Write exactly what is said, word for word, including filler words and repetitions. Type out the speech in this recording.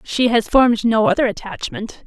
She has formed no other attachment,